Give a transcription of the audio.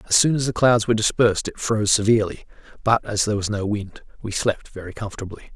As soon as the clouds were dispersed, it froze severely, but as there was no wind, we slept very comfortably.